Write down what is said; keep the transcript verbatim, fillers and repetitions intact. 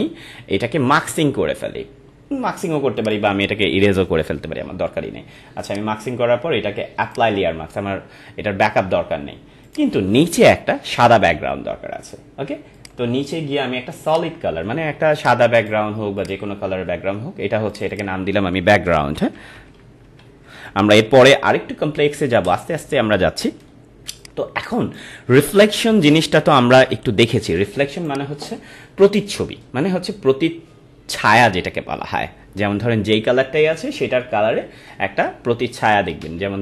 এটাকে মার্কসিং করে ফেলি, মার্কসিংও করতে পারি বা আমি এটাকে ইরেজও করে ফেলতে পারি, আমার দরকারই নেই। আচ্ছা আমি মার্কসিং করার পর এটাকে অ্যাপ্লাই লেয়ার মার্কস, আমার এটার ব্যাকআপ দরকার নেই, কিন্তু নিচে একটা সাদা ব্যাকগ্রাউন্ড দরকার আছে। ওকে, তো নিচে গিয়ে আমি একটা সলিড কালার, মানে একটা সাদা ব্যাকগ্রাউন্ড হোক বা যে কোনো কালারের ব্যাকগ্রাউন্ড হোক, এটা হচ্ছে, এটাকে নাম দিলাম আমি ব্যাকগ্রাউন্ড। হ্যাঁ, আমরা এরপরে আরেকটু কমপ্লেক্সে যাব, আস্তে আস্তে আমরা যাচ্ছি। তো এখন রিফ্লেকশন জিনিসটা তো আমরা একটু দেখেছি। রিফ্লেকশন মানে হচ্ছে প্রতিচ্ছবি, মানে হচ্ছে প্রতি ছায়া যেটাকে বলা হয়। যেমন ধরেন যেই কালারটাই আছে সেটার কালারে একটা প্রতিচ্ছায়া দেখবেন, যেমন